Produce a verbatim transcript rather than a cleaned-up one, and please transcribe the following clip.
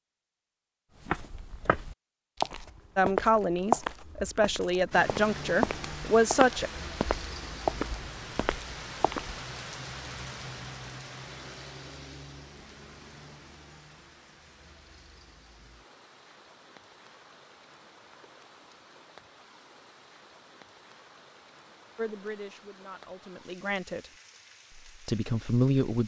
Some colonies, especially at that juncture, was such where the British would not ultimately grant it. To become familiar with